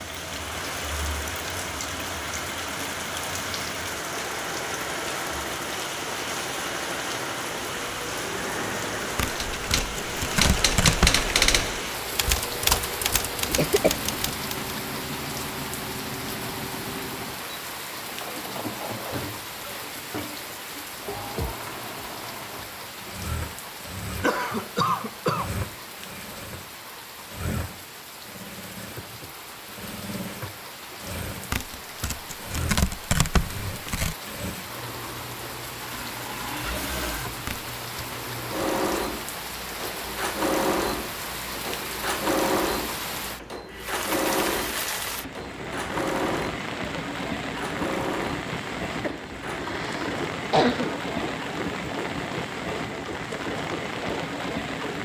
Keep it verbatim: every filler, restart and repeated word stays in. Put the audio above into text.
(no speech)